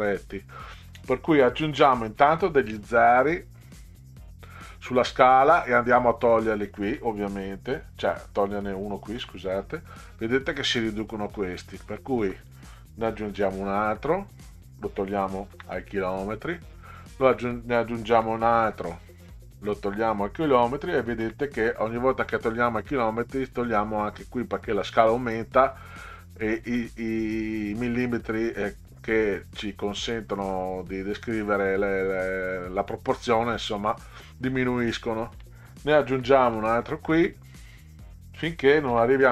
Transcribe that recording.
per cui aggiungiamo intanto degli zeri sulla scala e andiamo a toglierli qui, ovviamente, cioè toglierne uno qui, scusate, vedete che si riducono questi, per cui ne aggiungiamo un altro, lo togliamo ai chilometri, ne aggiungiamo un altro, lo togliamo ai chilometri, e vedete che ogni volta che togliamo ai chilometri togliamo anche qui, perché la scala aumenta e i millimetri che ci consentono di descrivere la proporzione, insomma, diminuiscono. Ne aggiungiamo un altro qui finché non arriviamo